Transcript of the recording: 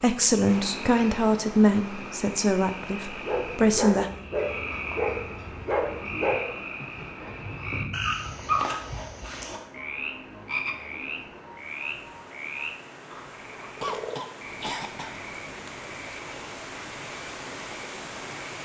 "Excellent, kind-hearted man," said Sir Ratcliffe, pressing the